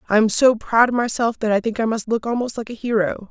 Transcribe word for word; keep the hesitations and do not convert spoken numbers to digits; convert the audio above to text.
I'm so proud of myself that I think I must look almost like a hero.